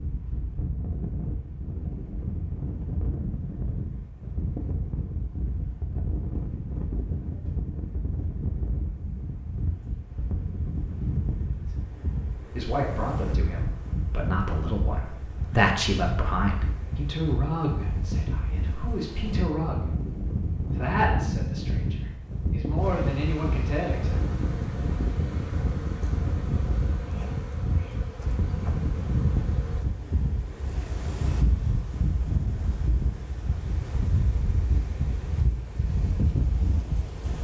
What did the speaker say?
His wife brought them to him, but not the little one. That she left behind. Peter Rugg, said I, and who is Peter Rugg? That, said the stranger, is more than anyone can tell except.